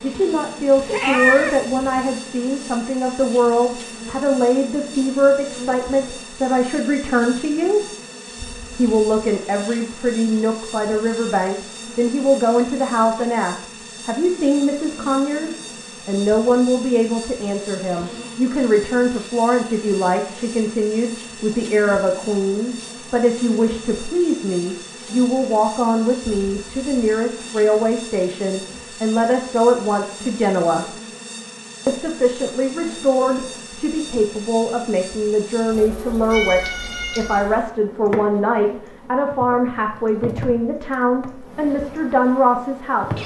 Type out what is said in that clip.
He did not feel sure that when I had seen something of the world, had allayed the fever of excitement, that I should return to you? He will look in every pretty nook by the riverbank, then he will go into the house and ask, "Have you seen Mrs. Conyers?" And no one will be able to answer him. "You can return to Florence if you like," she continued, with the air of a queen. "But if you wish to please me, you will walk on with me to the nearest railway station, and let us go at once to Genoa." I was sufficiently restored to be capable of making the journey to Lerwick if I rested for one night at a farm halfway between the town and Mr. Dunross's house.